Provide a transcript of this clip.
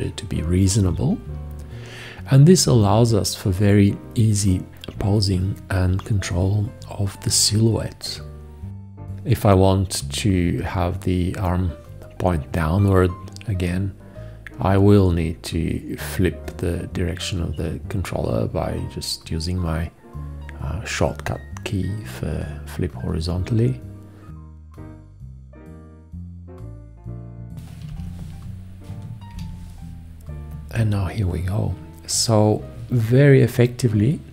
to be reasonable. And this allows us for very easy posing and control of the silhouette. If I want to have the arm point downward again, I will need to flip the direction of the controller by just using my shortcut key for flip horizontally. And now here we go. So very effectively